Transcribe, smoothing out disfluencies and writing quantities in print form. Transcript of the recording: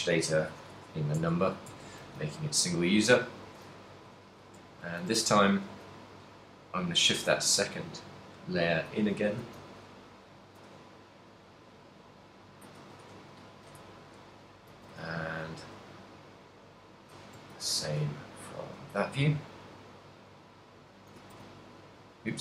data in the number, making it single user. And this time I'm going to shift that second layer in again. And same from that view.